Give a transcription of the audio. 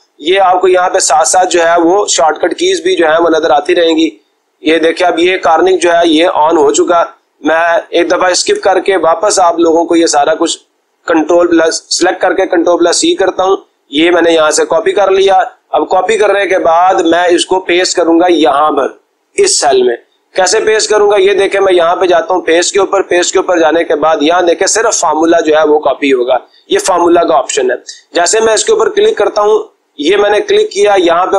ये आपको यहाँ पे साथ साथ जो है वो शॉर्टकट कीज भी जो है वो नजर आती रहेंगी। ये देखिए अब ये कार्निंग जो है ये ऑन हो चुका। मैं एक दफा स्किप करके वापस आप लोगों को ये सारा कुछ कंट्रोल सेलेक्ट करके कंट्रोल+C करता हूँ। ये मैंने यहाँ से कॉपी कर लिया। अब कॉपी करने के बाद मैं इसको पेस्ट करूंगा यहाँ पर इस सेल में। कैसे पेस्ट करूंगा ये देखें, मैं यहाँ पे जाता हूँ पेस्ट के ऊपर। पेस्ट के ऊपर जाने के बाद यहाँ देखें सिर्फ फार्मूला जो है वो कॉपी होगा। ये फार्मूला का ऑप्शन है। जैसे मैं इसके ऊपर क्लिक करता हूँ, ये मैंने क्लिक किया, यहाँ पे